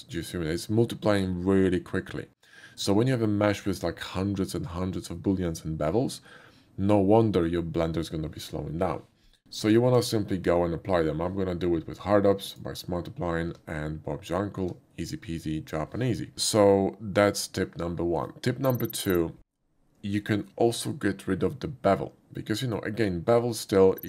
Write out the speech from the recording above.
do you see me? It's multiplying really quickly. So when you have a mesh with like hundreds and hundreds of booleans and bevels, no wonder your Blender is going to be slowing down. So you want to simply go and apply them. I'm going to do it with Hardops by Smartapline and Bob's Your Uncle. Easy peasy, drop easy. So that's tip number 1. Tip number 2, you can also get rid of the bevel. Because, you know, again, bevel still